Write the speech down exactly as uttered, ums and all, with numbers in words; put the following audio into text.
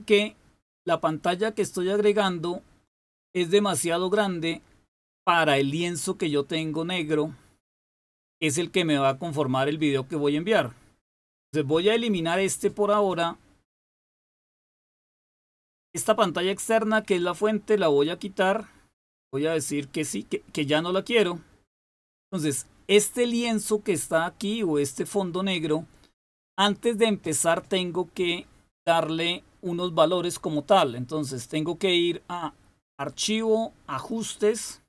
que la pantalla que estoy agregando es demasiado grande para el lienzo que yo tengo negro, es el que me va a conformar el video que voy a enviar. Entonces voy a eliminar este por ahora. Esta pantalla externa que es la fuente la voy a quitar. Voy a decir que sí, que, que ya no la quiero. Entonces este lienzo que está aquí o este fondo negro, antes de empezar tengo que darle unos valores como tal. Entonces tengo que ir a Archivo, Ajustes,